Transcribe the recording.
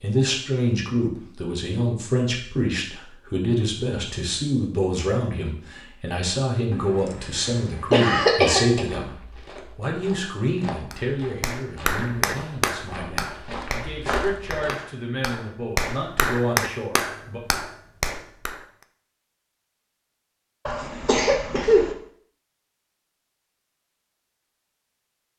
In this strange group, there was a young French priest who did his best to soothe those around him, and I saw him go up to some of the crew and say to them, "Why do you scream and tear your hair and wring your hands, my men?" I gave strict charge to the men in the boat not to go on shore, but